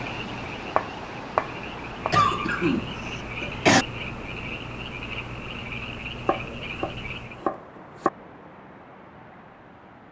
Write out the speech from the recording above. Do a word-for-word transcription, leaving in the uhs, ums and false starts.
(no speech)